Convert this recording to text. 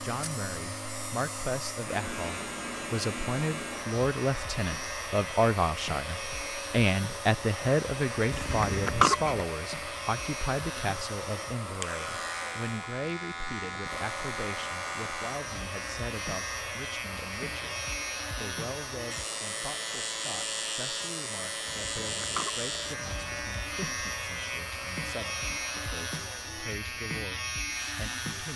John Murray, Marquess of Athol, was appointed Lord Lieutenant of Argyllshire, and, at the head of a great body of his followers, occupied the castle of Inverary. When Grey repeated with approbation what Wildman had said about Richmond and Richard, the well-read and thoughtful Scot justly remarked that there was a great difference between the 15th century and the 17th, page Delord, and continued